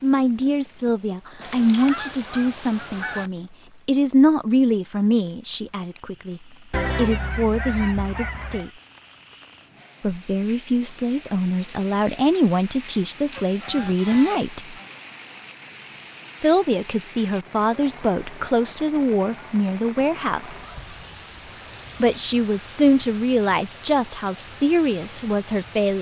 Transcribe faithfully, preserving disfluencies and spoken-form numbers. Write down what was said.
My dear Sylvia, I want you to do something for me. It is not really for me, she added quickly. It is for the United States. For very few slave owners allowed anyone to teach the slaves to read and write. Sylvia could see her father's boat close to the wharf near the warehouse. But she was soon to realize just how serious was her failure.